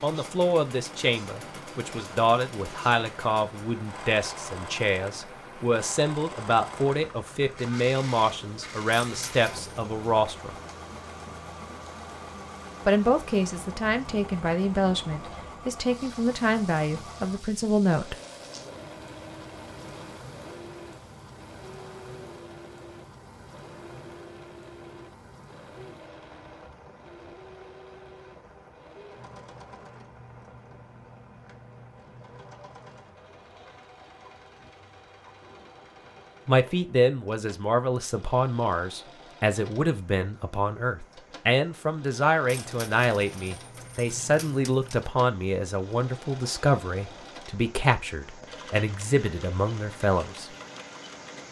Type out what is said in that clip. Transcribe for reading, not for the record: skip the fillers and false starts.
On the floor of this chamber, which was dotted with highly carved wooden desks and chairs, were assembled about 40 or 50 male Martians around the steps of a rostrum. But in both cases the time taken by the embellishment is taken from the time value of the principal note. My feat then was as marvelous upon Mars as it would have been upon Earth, and from desiring to annihilate me, they suddenly looked upon me as a wonderful discovery to be captured and exhibited among their fellows.